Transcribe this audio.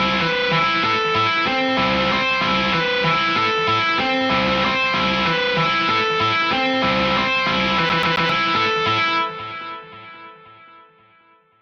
(no speech)